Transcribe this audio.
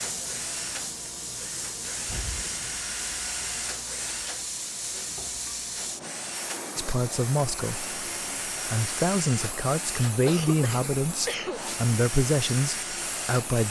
Parts of Moscow, and thousands of carts conveyed the inhabitants and their possessions out by